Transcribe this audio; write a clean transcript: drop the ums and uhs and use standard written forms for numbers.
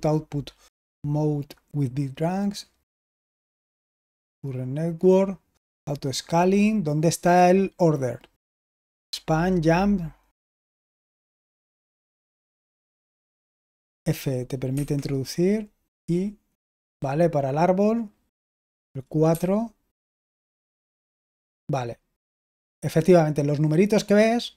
output mode with btrunks, current network, auto scaling, ¿dónde está el order? Span, jump, F te permite introducir y, vale, para el árbol, el 4, vale. Efectivamente, los numeritos que ves